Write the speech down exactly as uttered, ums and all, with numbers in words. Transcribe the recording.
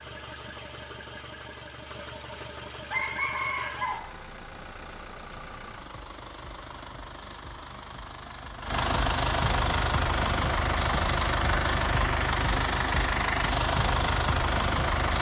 (no speech)